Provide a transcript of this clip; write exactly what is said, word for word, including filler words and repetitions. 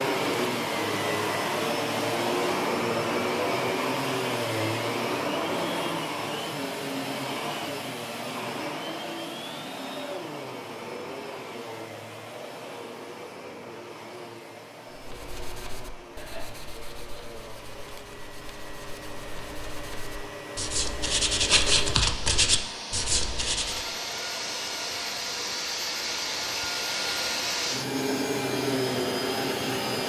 (no speech)